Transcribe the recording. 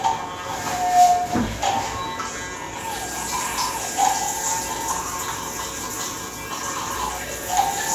(no speech)